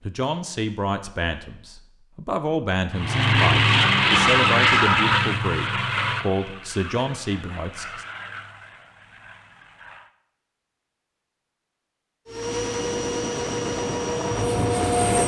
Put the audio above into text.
The John Sebright's Bantams. Above all bantams is white, the celebrated and beautiful breed called Sir John Sebright's.